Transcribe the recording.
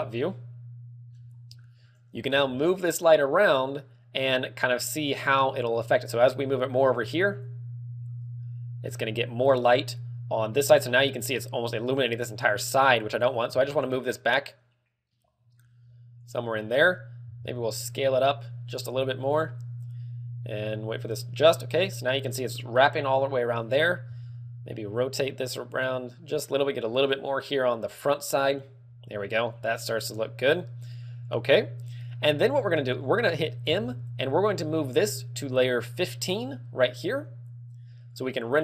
view. You can now move this light around and kind of see how it'll affect it. So as we move it more over here, it's going to get more light on this side. So now you can see it's almost illuminating this entire side, which I don't want. So I just want to move this back somewhere in there. Maybe we'll scale it up just a little bit more and wait for this just. Okay, so now you can see it's wrapping all the way around there. Maybe rotate this around just a little bit, get a little bit more here on the front side. There we go. That starts to look good. Okay, and then what we're going to do, we're going to hit M, and we're going to move this to layer 15 right here, so we can render